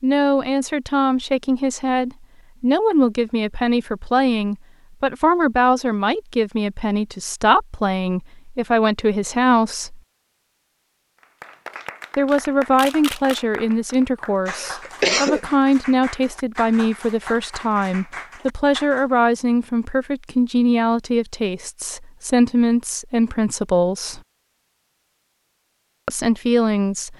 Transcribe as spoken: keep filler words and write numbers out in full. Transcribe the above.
"No," answered Tom, shaking his head. "No one will give me a penny for playing, but Farmer Bowser might give me a penny to stop playing if I went to his house." There was a reviving pleasure in this intercourse, of a kind now tasted by me for the first time, the pleasure arising from perfect congeniality of tastes, sentiments, and principles, and feelings,